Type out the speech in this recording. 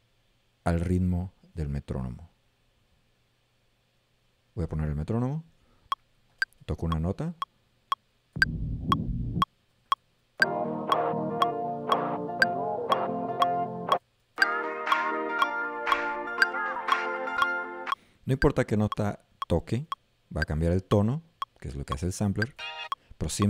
al ritmo del metrónomo. Voy a poner el metrónomo, toco una nota. No importa qué nota toque, va a cambiar el tono, que es lo que hace el sampler, pero siempre